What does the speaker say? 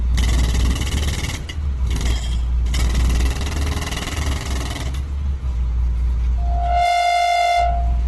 (no speech)